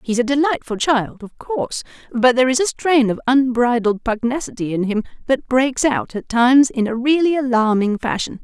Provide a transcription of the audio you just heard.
He's a delightful child, of course, but there is a strain of unbridled pugnacity in him that breaks out at times in a really alarming fashion.